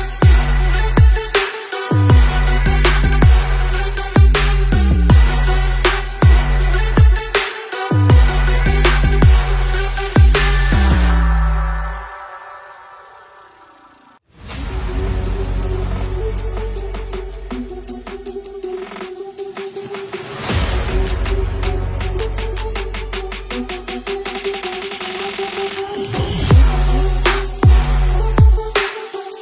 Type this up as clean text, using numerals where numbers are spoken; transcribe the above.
(no speech)